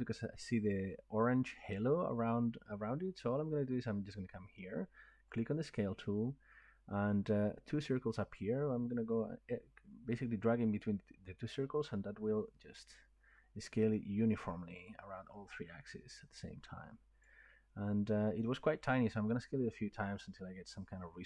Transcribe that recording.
because I see the orange halo around it. So all I'm going to do is I'm just going to come here, click on the scale tool, and 2 circles appear. I'm going to go basically dragging between the 2 circles, and that will just scale it uniformly around all 3 axes at the same time. And it was quite tiny, so I'm going to scale it a few times until I get some kind of